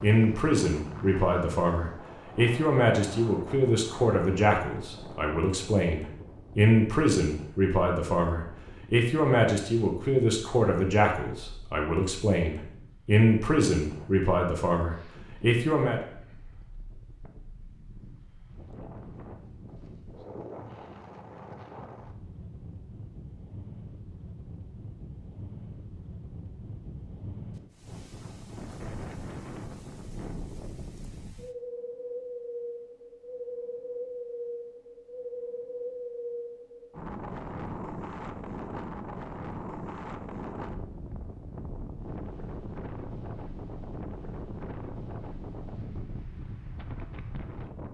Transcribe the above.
"In prison," replied the farmer. "If your majesty will clear this court of the jackals, I will explain." "In prison," replied the farmer. "If your majesty will clear this court of the jackals, I will explain." "In prison," replied the farmer. "If your